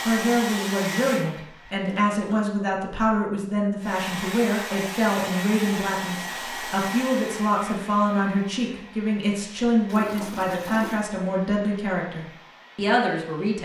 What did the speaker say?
Her hair was luxuriant, and as it was without the powder it was then the fashion to wear, it fell in raven blackness. A few of its locks had fallen on her cheek, giving its chilling whiteness by the contrast a more deadly character. The others were retailers.